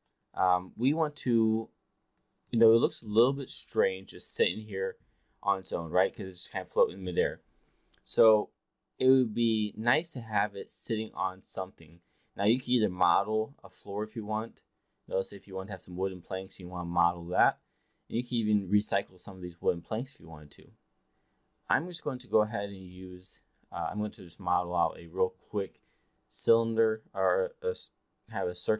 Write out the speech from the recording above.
we want to, it looks a little bit strange just sitting here on its own, right? Because it's kind of floating in midair. So it would be nice to have it sitting on something. Now you can either model a floor if you want. Notice if you want to have some wooden planks, you want to model that. And you can even recycle some of these wooden planks if you wanted to. I'm just going to go ahead and use, I'm going to just model out a real quick cylinder or kind of a circular